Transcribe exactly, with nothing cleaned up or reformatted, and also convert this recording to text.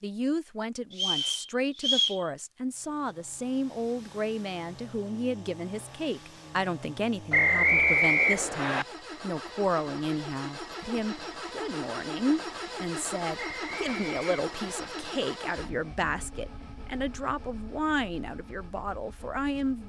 The youth went at once straight to the forest and saw the same old gray man to whom he had given his cake. I don't think anything will happen to prevent this time. No quarreling anyhow. Him, good morning, and said, "Give me a little piece of cake out of your basket and a drop of wine out of your bottle, for I am